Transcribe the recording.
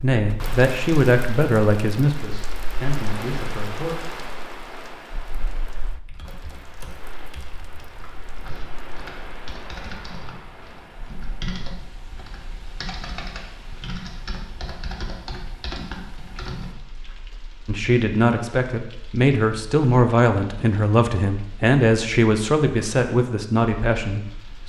Nay, that she would act better like his mistress, and from the use of her court. And she did not expect it, made her still more violent in her love to him, and as she was sorely beset with this naughty passion,